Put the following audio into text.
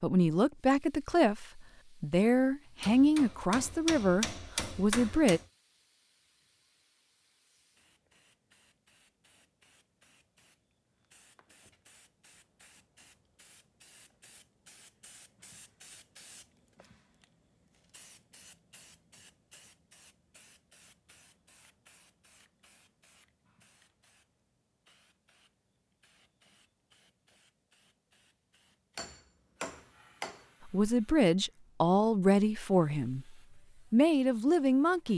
But when he looked back at the cliff, there, hanging across the river, was a bridge. Was a bridge all ready for him, made of living monkeys.